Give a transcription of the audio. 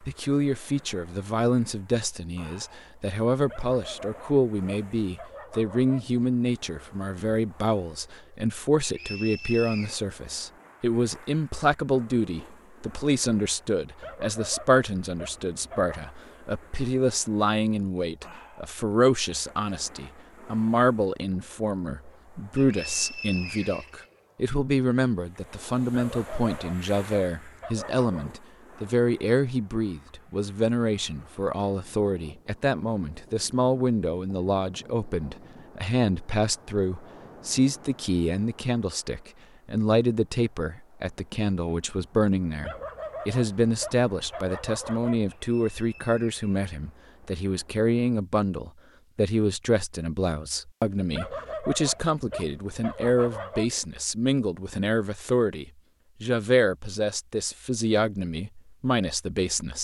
The peculiar feature of the violence of destiny is that however polished or cool we may be, they wring human nature from our very bowels and force it to reappear on the surface. It was implacable duty. The police understood, as the Spartans understood Sparta, a pitiless lying in wait, a ferocious honesty, a marble informer, Brutus in Vidocq. It will be remembered that the fundamental point in Javert, his element, the very air he breathed, was veneration for all authority. At that moment, the small window in the lodge opened. A hand passed through, seized the key and the candlestick, and lighted the taper at the candle which was burning there. It has been established by the testimony of 2 or 3 carters who met him that he was carrying a bundle, that he was dressed in a blouse. Cognomy, which is complicated with an air of baseness mingled with an air of authority. Javert possessed this physiognomy minus the baseness.